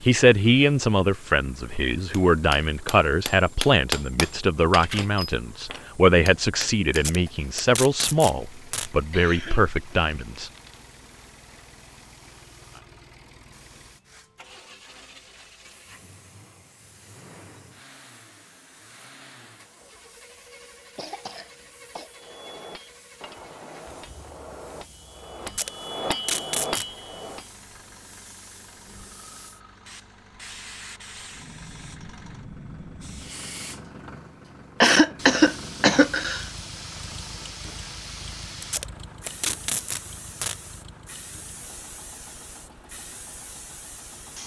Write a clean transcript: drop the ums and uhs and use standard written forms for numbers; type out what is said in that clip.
He said he and some other friends of his, who were diamond cutters, had a plant in the midst of the Rocky Mountains, where they had succeeded in making several small, but very perfect diamonds.